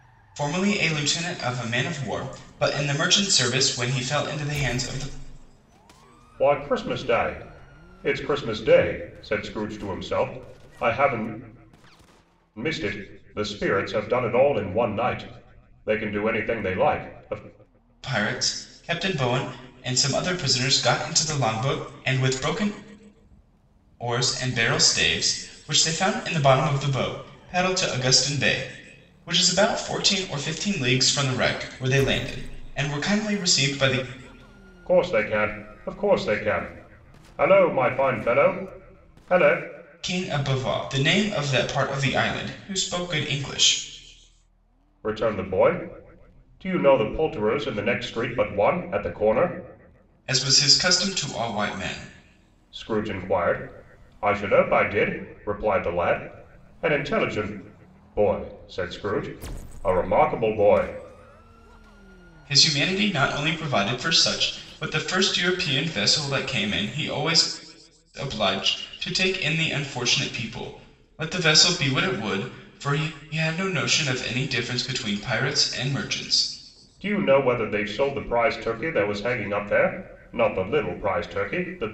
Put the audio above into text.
formerly a lieutenant of a man-of-war, but in the merchant service when he fell into the hands of the... Why, Christmas Day. It's Christmas Day, said Scrooge to himself. I haven't missed it. The spirits have done it all in one night. They can do anything they like. Pirates, Captain Bowen, and some other prisoners got into the longboat, and with broken oars and barrel staves, which they found in the bottom of the boat, paddled to Augustin Bay, which is about 14 or 15 leagues from the wreck, where they landed, and were kindly received by the... Of course they can. Of course they can. Hello, my fine fellow. Hello. King of Bavaw, the name of that part of the island, who spoke good English. Returned the boy. Do you know the poulterers in the next street but one, at the corner? As was his custom to all white men. Scrooge inquired. I should hope I did, replied the lad. An intelligent boy, said Scrooge. A remarkable boy. His humanity not only provided for such, but the first European vessel that came in, he always obliged to take in the unfortunate people, let the vessel be what it would, for he had no notion of any difference between pirates and merchants. Do you know whether they've sold the prize turkey that was hanging up there? Not the little prize turkey, the